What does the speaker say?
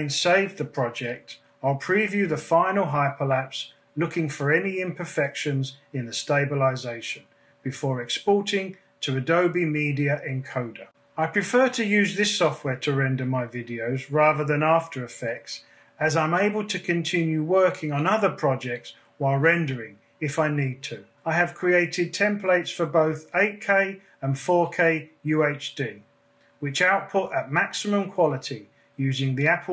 Save the project, I'll preview the final hyperlapse looking for any imperfections in the stabilization before exporting to Adobe Media Encoder. I prefer to use this software to render my videos rather than After Effects, as I'm able to continue working on other projects while rendering if I need to. I have created templates for both 8K and 4K UHD, which output at maximum quality using the Apple